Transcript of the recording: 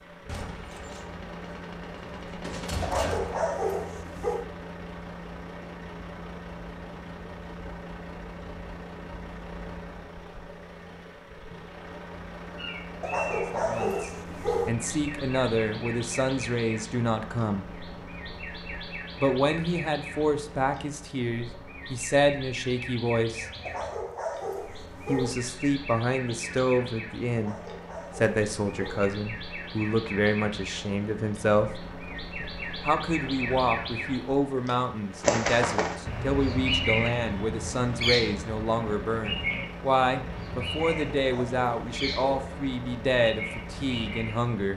And seek another where the sun's rays do not come. But when he had forced back his tears, he said in a shaky voice, "He was asleep behind the stove at the inn," said thy soldier cousin, who looked very much ashamed of himself. "How could we walk with you over mountains and deserts till we reached the land where the sun's rays no longer burn? Why, before the day was out, we should all three be dead of fatigue and hunger.